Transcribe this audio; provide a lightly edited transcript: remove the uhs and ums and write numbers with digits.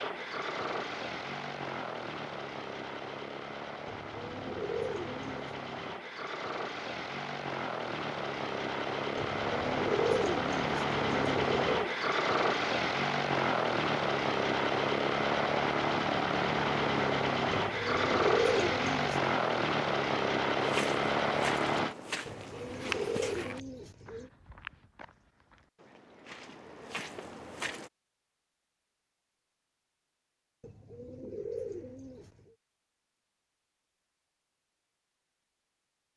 (no speech)